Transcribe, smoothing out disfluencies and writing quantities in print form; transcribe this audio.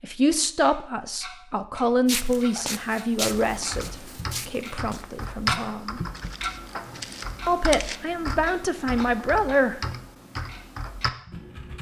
If you stop us, I'll call in the police and have you arrested, came promptly from Tom. Stop it! I am bound to find my brother!